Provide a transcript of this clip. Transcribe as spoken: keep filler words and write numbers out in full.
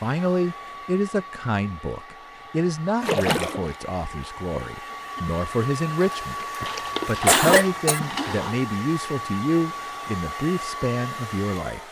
Finally, it is a kind book. It is not written for its author's glory, nor for his enrichment, but to tell you things that may be useful to you in the brief span of your life.